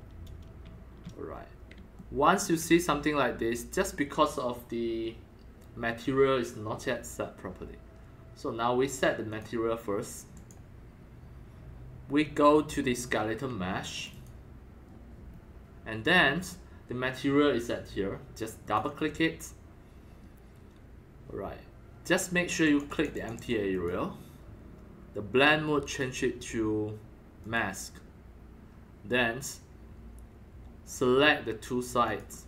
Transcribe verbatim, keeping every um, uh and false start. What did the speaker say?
Alright. Once you see something like this, just because of the material is not yet set properly. So now we set the material first. We go to the skeleton mesh. And then the material is at here. Just double click it. Alright. Just make sure you click the empty area. The blend mode, change it to mask. Then select the two sides.